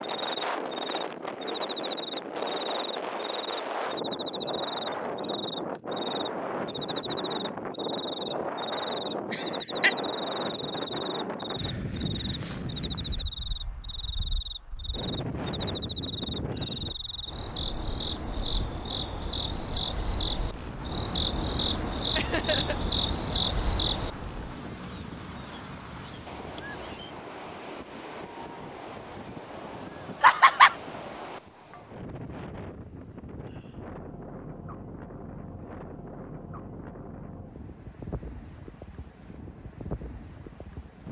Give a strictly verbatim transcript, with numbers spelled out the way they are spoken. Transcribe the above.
(no speech)